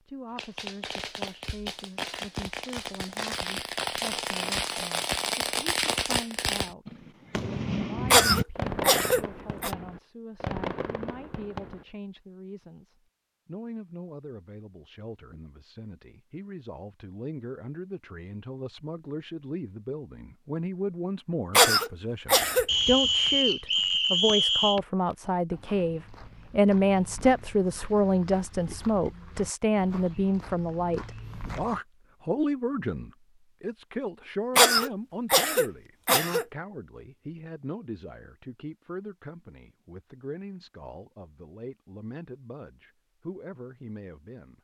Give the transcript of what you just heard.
2 officers with flushed faces, looking cheerful and happy, left my restaurant. The police would find out why these people were hell-bent on suicide. We might be able to change the reasons. Knowing of no other available shelter in the vicinity, he resolved to linger under the tree until the smuggler should leave the building, when he would once more take possession. "Don't shoot!" a voice called from outside the cave, and a man stepped through the swirling dust and smoke to stand in the beam from the light. "Ah, Holy Virgin! It's kilt, sure I am, entirely." Though not cowardly, he had no desire to keep further company with the grinning skull of the late lamented Budge, whoever he may have been.